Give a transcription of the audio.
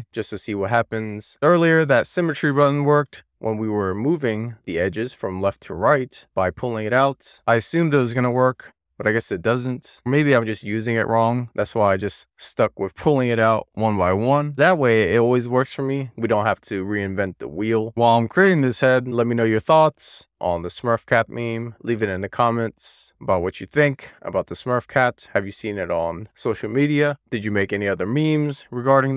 just to see what happens. Earlier, that symmetry button worked when we were moving the edges from left to right by pulling it out. I assumed it was going to work, but I guess it doesn't. Maybe I'm just using it wrong. That's why I just stuck with pulling it out one by one. That way, it always works for me. We don't have to reinvent the wheel. While I'm creating this head, let me know your thoughts on the Smurf cat meme. Leave it in the comments about what you think about the Smurf cat. Have you seen it on social media? Did you make any other memes regarding